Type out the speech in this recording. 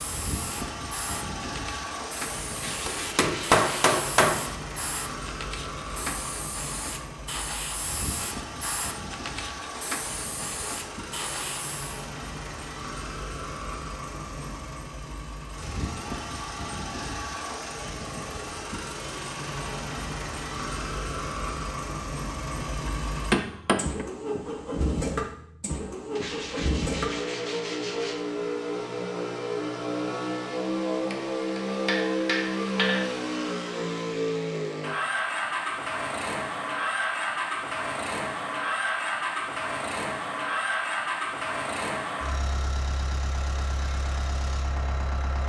(no speech)